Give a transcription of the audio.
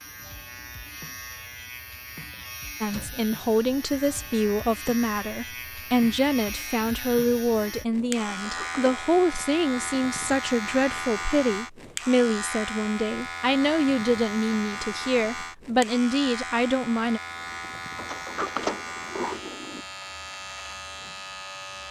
In holding to this view of the matter, and Janet found her reward in the end. "The whole thing seems such a dreadful pity," Millie said one day. "I know you didn't mean me to hear, but indeed I don't mind